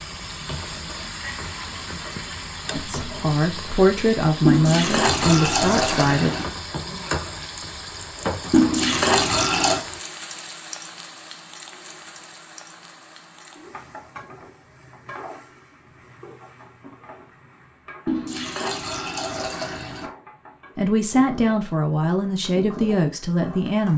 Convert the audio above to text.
Art portrait of my mother and the Scotch writer. And we sat down for a while in the shade of the oaks to let the animals